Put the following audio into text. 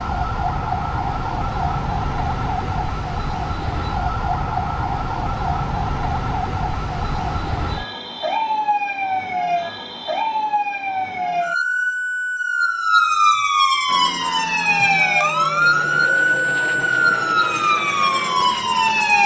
(no speech)